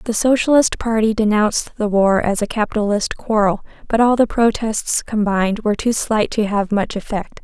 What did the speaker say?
The Socialist Party denounced the war as a capitalist quarrel, but all the protests combined were too slight to have much effect.